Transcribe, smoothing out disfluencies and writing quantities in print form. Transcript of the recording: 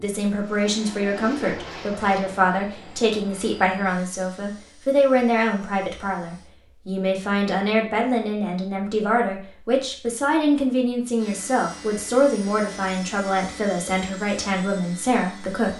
"The same preparations for your comfort," replied her father, taking a seat by her on the sofa, for they were in their own private parlour. "You may find unaired bed linen and an empty larder, which, beside inconveniencing yourself, would sorely mortify and trouble Aunt Phyllis and her right-hand woman, Sarah, the cook.